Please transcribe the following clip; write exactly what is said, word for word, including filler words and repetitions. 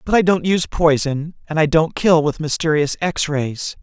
But I don't use poison, and I don't kill with mysterious X-rays.